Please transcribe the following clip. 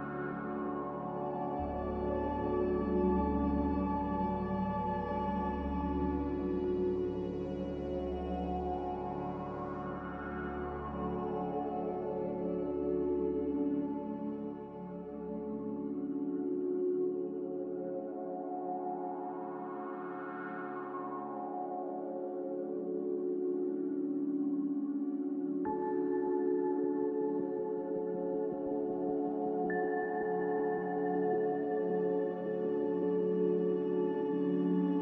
(no speech)